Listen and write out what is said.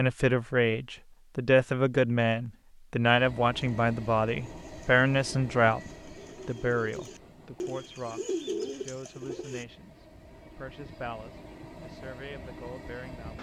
in a fit of rage, the death of a good man, the night of watching by the body, barrenness and drought, the burial, the quartz rock, Joe's hallucinations, precious ballast, a survey of the gold-bearing mountains.